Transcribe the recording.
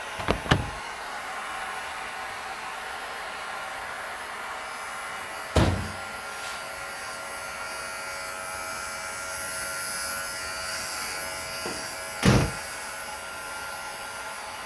(no speech)